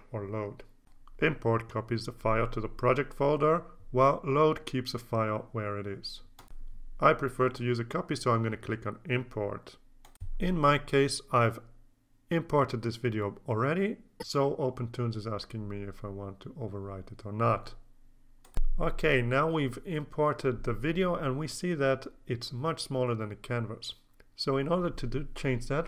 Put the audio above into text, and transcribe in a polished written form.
or load. Import copies the file to the project folder, while load keeps the file where it is. I prefer to use a copy, so I'm going to click on import. In my case, I've imported this video already, so OpenToonz is asking me if I want to overwrite it or not. Okay, now we've imported the video and we see that it's much smaller than the canvas. So in order to change that,